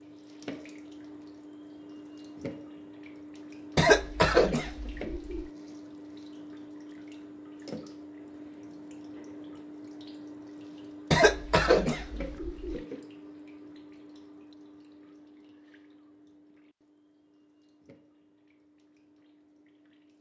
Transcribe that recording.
(no speech)